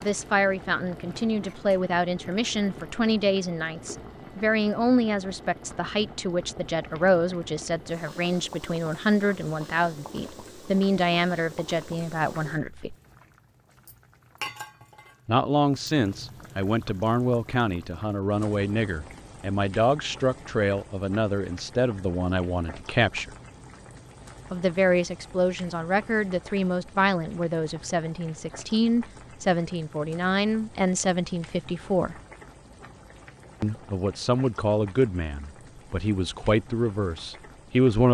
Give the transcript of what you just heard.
This fiery fountain continued to play without intermission for 20 days and nights, varying only as respects the height to which the jet arose, which is said to have ranged between 100 and 1,000 feet, the mean diameter of the jet being about 100 feet. Not long since, I went to Barnwell County to hunt a runaway nigger, and my dog struck trail of another instead of the one I wanted to capture. Of the various explosions on record, the three most violent were those of 1716, 1749, and 1754. Of what some would call a good man, but he was quite the reverse. He was one of